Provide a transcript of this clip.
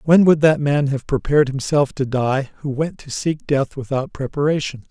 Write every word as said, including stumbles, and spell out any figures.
When would that man have prepared himself to die who went to seek death without preparation?